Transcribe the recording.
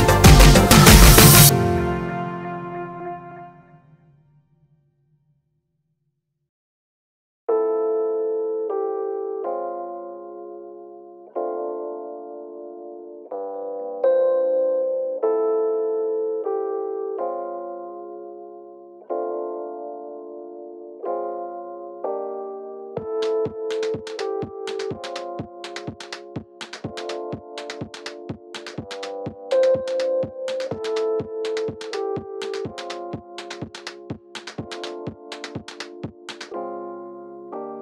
(no speech)